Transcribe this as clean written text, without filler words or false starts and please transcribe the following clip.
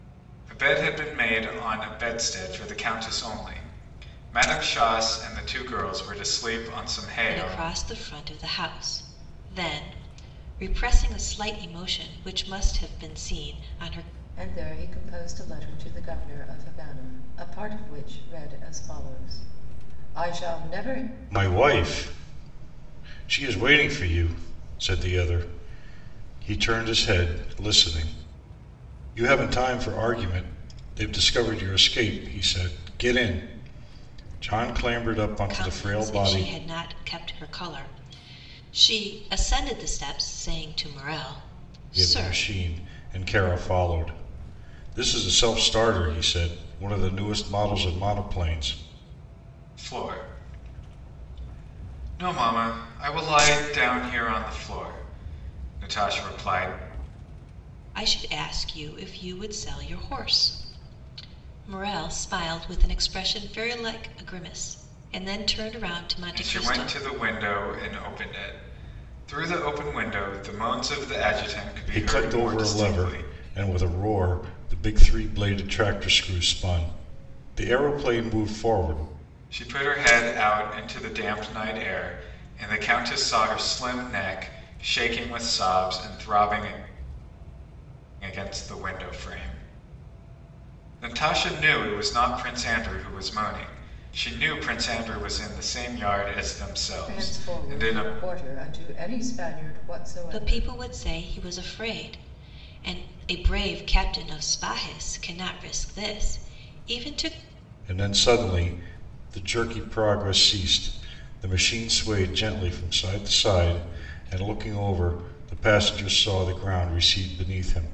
A bed had been made on a bedstead for the Countess only. Madame Schoss and the two girls were to sleep on some hay. And across the front of the house. Then, repressing a slight emotion which must have been seen on her... And there he composed a letter to the governor of Havana, a part of which read as follows. I shall never... My wife. She is waiting for you, said the other. He turned his head, listening. You haven't time for argument. They've discovered your escape, he said. Get in. John clambered up onto the frail body. She had not kept her color. She ascended the steps, saying to Morel, Sir. The machine, and Kara followed. This is a self-starter, he said, one of the newest models of monoplanes. Floor. No, Mama, I will lie down here on the floor, Natasha replied. I should ask you if you would sell your horse. Morel smiled with an expression very like a grimace, and then turned around to Monte Cristo. She went to the window and opened it. Through the open window, the moans of the adjutant could be heard. He clicked over a lever, and with a roar, the big three-bladed tractor screw spun. The aeroplane moved forward. She put her head out into the damp night air, and the Countess saw her slim neck shaking with sobs and throbbing against the window frame. Natasha knew it was not Prince Andrew who was moaning. She knew Prince Andrew was in the same yard as themselves, and in a quarter unto any Spaniard whatsoever. But people would say he was afraid, and a brave captain of Spahis cannot risk this, even to... And then suddenly, the jerky progress ceased. The machine swayed gently from side to side, and looking over, the passengers saw the ground recede beneath him.